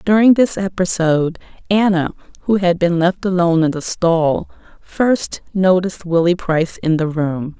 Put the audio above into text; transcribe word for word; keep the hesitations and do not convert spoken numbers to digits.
During this episode, Anna, who had been left alone in the stall, first noticed Willie Price in the room.